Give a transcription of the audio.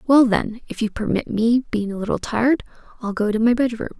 Well then, if you permit me being a little tired, I'll go to my bedroom.